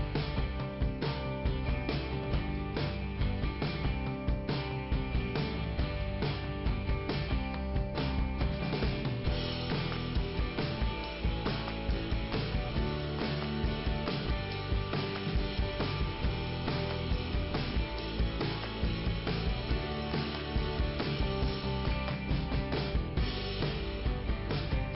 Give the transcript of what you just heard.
(no speech)